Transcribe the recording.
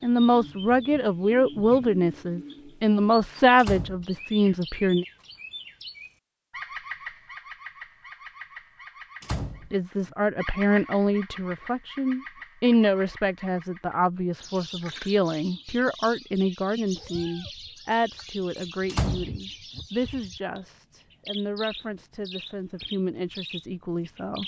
In the most rugged of wildernesses, in the most savage of the scenes of pure nature, is this art apparent only to reflection? In no respect has it the obvious force of a feeling. Pure art in a garden scene adds to it a great beauty. This is just, and the reference to the sense of human interest is equally so.